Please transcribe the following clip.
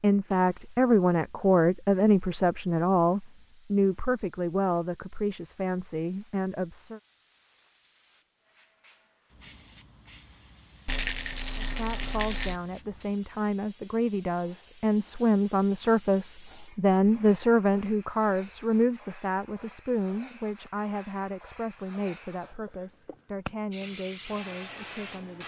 In fact, everyone at court, of any perception at all, knew perfectly well the capricious fancy and absurd the cat falls down at the same time as the gravy does, and swims on the surface. Then the servant who carves removes the fat with a spoon, which I have had expressly made for that purpose. D'Artagnan gave Porthos a kick under the